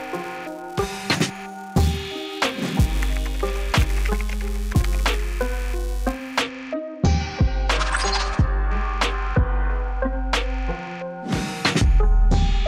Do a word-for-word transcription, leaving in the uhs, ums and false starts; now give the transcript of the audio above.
(no speech)